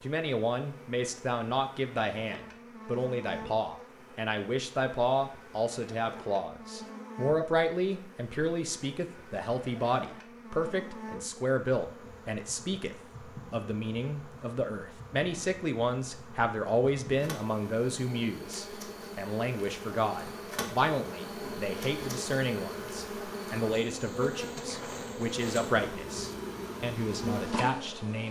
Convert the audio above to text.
Too many a one mayst thou not give thy hand, but only thy paw, and I wish thy paw also to have claws. More uprightly and purely speaketh the healthy body, perfect and square built, and it speaketh of the meaning of the earth. Many sickly ones have there always been among those who muse and languish for God. Violently they hate the discerning ones, and the latest of virtues, which is uprightness, and who is not attached to name